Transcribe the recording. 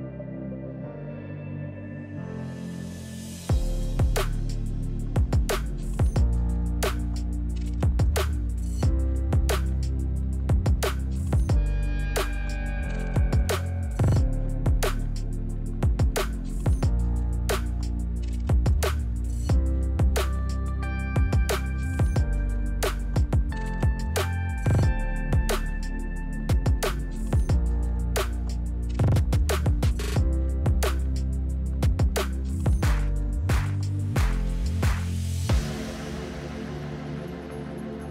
(no speech)